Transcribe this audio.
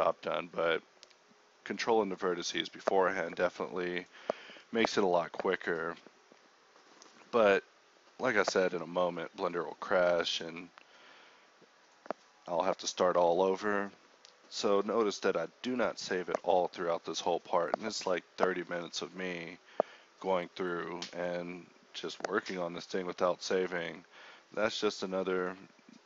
job done, but controlling the vertices beforehand definitely makes it a lot quicker. But like I said, in a moment Blender will crash and I'll have to start all over. So notice that I do not save it all throughout this whole part, and it's like 30 minutes of me going through and just working on this thing without saving. That's just another